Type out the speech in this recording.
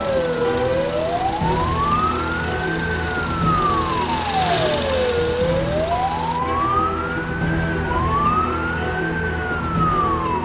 (no speech)